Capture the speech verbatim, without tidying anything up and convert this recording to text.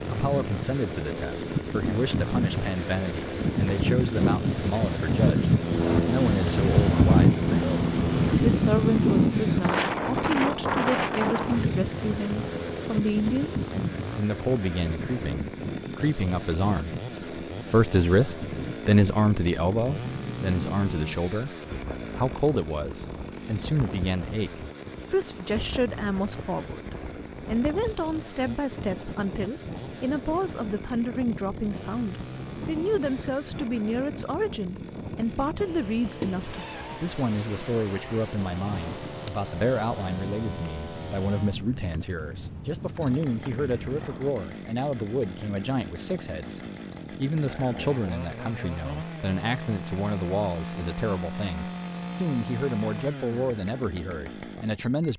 Apollo consented to the test, for he wished to punish Pan's vanity, and they chose the mountain smallest for judge, since no one is so old and wise as the hills. As his servant was a prisoner, ought he not to risk everything to rescue him from the Indians? Then the pole began creeping, creeping up his arm. First his wrist, then his arm to the elbow, then his arm to the shoulder. How cold it was, and soon it began to ache. Chris gestured Amos forward, and they went on step by step until, in a pause of the thundering dropping sound, they knew themselves to be near its origin, and parted the reeds enough to... This one is the story which grew up in my mind, about the bare outline related to me by one of Miss Rutan's hearers. Just before noon he heard a terrific roar, and out of the wood came a giant with six heads. Even the small children in that country know that an accident to one of the walls is a terrible thing. Soon he heard a more dreadful roar than ever he heard, and a tremendous